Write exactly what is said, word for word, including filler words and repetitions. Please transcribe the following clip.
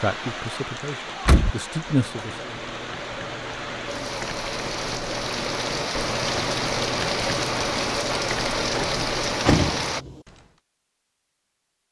That with precipitation, the steepness of the